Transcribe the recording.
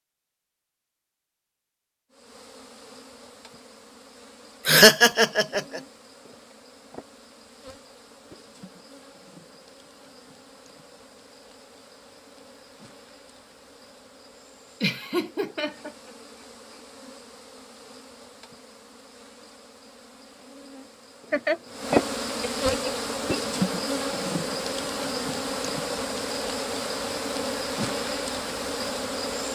(no speech)